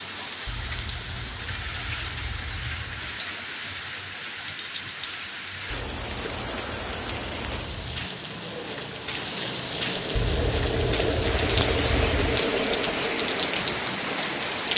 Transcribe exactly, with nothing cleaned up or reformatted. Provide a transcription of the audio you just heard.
(no speech)